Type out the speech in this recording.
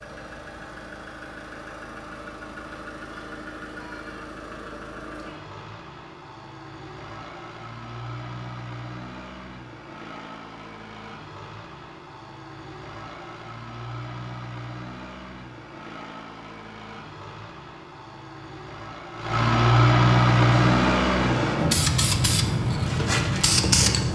(no speech)